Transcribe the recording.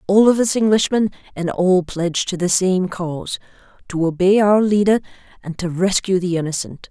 all of us Englishmen, and all pledged to the same cause, to obey our leader and to rescue the innocent.